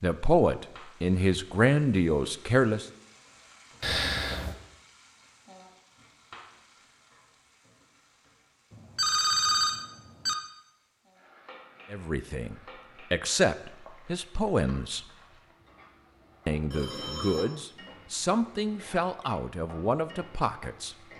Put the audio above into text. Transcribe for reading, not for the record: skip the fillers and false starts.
The poet, in his grandiose, careless... everything, except his poems. The goods, something fell out of one of the pockets